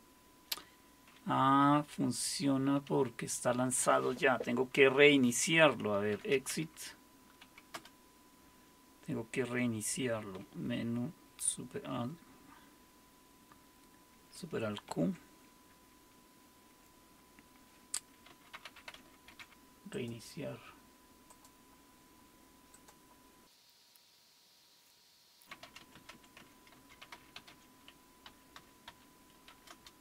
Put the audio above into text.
Ah, funciona porque está lanzado ya. Tengo que reiniciarlo. A ver, exit. Tengo que reiniciarlo. Menú, super alt Q. Reiniciar.